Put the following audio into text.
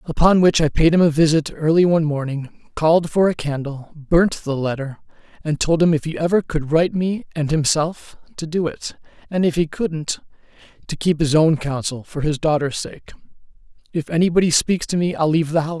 Upon which I paid him a visit early one morning, called for a candle, burnt the letter, and told him if he ever could write me and himself, to do it, and if he couldn't, to keep his own counsel for his daughter's sake. If anybody speaks to me, I'll leave the house.